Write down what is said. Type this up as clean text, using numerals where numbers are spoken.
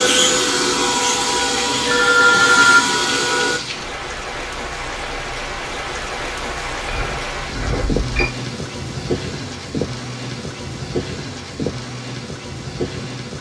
(no speech)